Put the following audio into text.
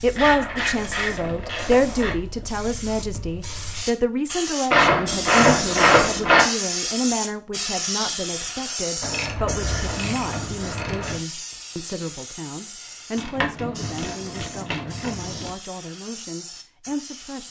It was, the Chancellor wrote, their duty to tell His Majesty that the recent elections had indicated public feeling in a manner which had not been expected, but which could not be mistaken. Considerable towns, and placed over them an English governor who might watch all their motions and suppress